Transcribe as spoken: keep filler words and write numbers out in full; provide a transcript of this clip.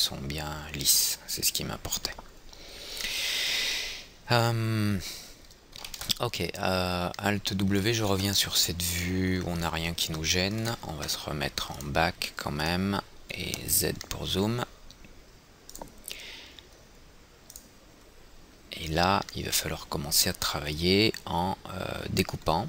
sont bien lisses, c'est ce qui m'importait. Euh, ok, euh, Alt W, je reviens sur cette vue, on n'a rien qui nous gêne, on va se remettre en back quand même, et Z pour zoom. Et là, il va falloir commencer à travailler en euh, découpant.